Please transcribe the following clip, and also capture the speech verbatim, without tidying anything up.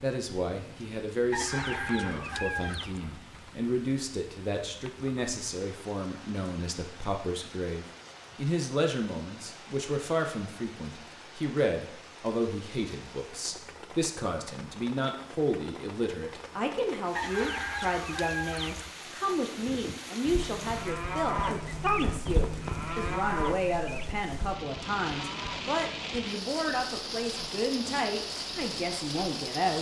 That is why he had a very simple funeral for Fantine, and reduced it to that strictly necessary form known as the pauper's grave. In his leisure moments, which were far from frequent, he read, although he hated books. This caused him to be not wholly illiterate. "I can help you," cried the young man. "Come with me, and you shall have your fill, I promise you." Just run away out of the pen a couple of times, but if you board up a place good and tight, I guess he won't get out.